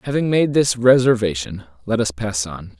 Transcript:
Having made this reservation, let us pass on.